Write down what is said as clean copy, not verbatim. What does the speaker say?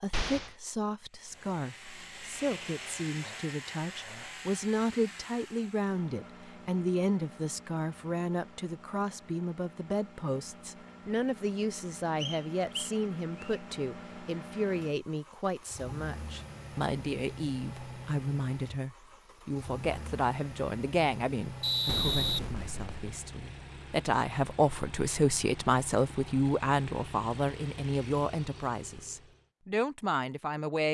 A thick, soft scarf, silk it seemed to the touch, was knotted tightly round it, and the end of the scarf ran up to the crossbeam above the bedposts. None of the uses I have yet seen him put to infuriate me quite so much. My dear Eve, I reminded her, you forget that I have joined the gang. I corrected myself hastily. That I have offered to associate myself with you and your father in any of your enterprises. Don't mind if I'm away